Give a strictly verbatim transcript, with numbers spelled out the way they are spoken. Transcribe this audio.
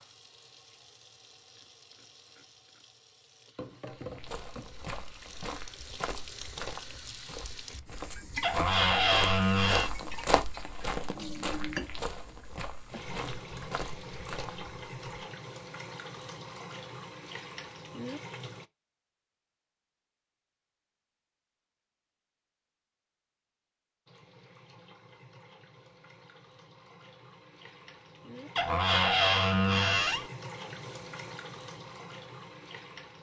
Mm-hmm.